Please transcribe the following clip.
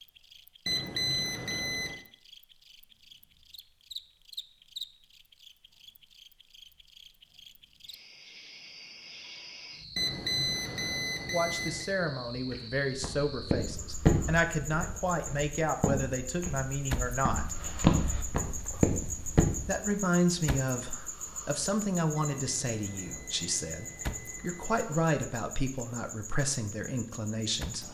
Watched the ceremony with very sober faces, and I could not quite make out whether they took my meaning or not. That reminds me of something I wanted to say to you, she said. You're quite right about people not repressing their inclinations.